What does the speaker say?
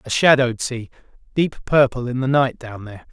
a shadowed sea, deep purple in the night down there.